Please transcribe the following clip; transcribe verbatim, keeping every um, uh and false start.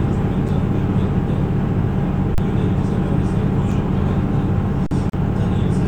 (no speech)